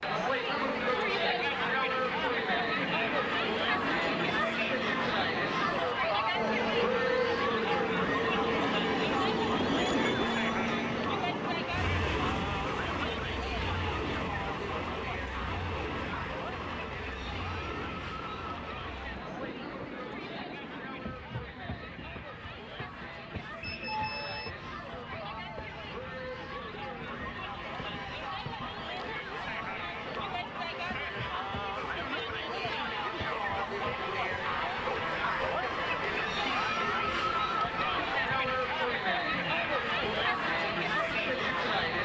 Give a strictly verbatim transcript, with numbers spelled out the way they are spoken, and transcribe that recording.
(no speech)